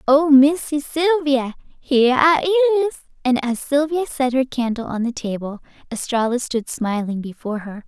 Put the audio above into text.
"Oh, Missy Sylvia, here I is!" And as Sylvia set her candle on the table, Estralla stood smiling before her.